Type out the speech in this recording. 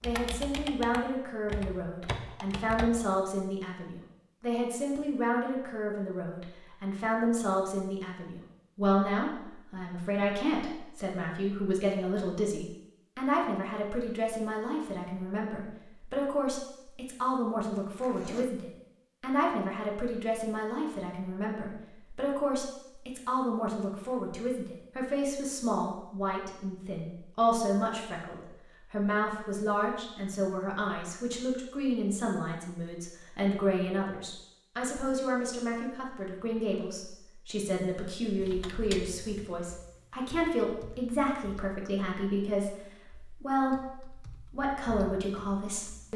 They had simply rounded a curve in the road and found themselves in the avenue. They had simply rounded a curve in the road and found themselves in the avenue. Well now, I'm afraid I can't, said Matthew, who was getting a little dizzy. And I've never had a pretty dress in my life that I can remember. But of course, it's all the more to look forward to, isn't it? And I've never had a pretty dress in my life that I can remember. But of course, it's all the more to look forward to, isn't it? Her face was small, white and thin, also much freckled. Her mouth was large, and so were her eyes, which looked green in some lights and moods, and grey in others. I suppose you are Mr. Matthew Cuthbert of Green Gables, she said in a peculiarly clear, sweet voice. I can't feel exactly perfectly happy because, well, what color would you call this?